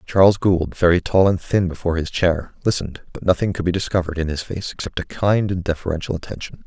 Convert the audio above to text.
Charles Gould, very tall and thin before his chair, listened, but nothing could be discovered in his face except a kind and deferential attention.